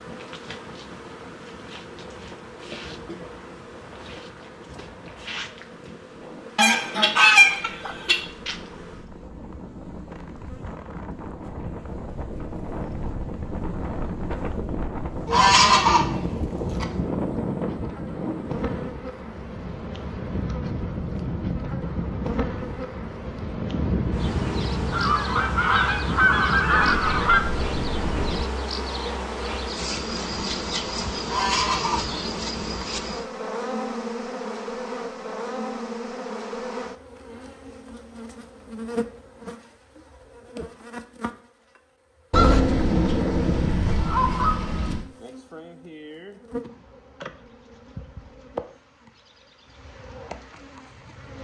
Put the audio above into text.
Here.